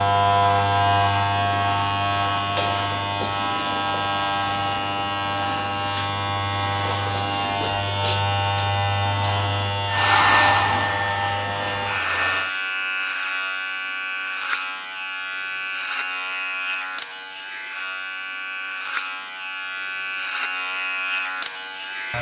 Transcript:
(no speech)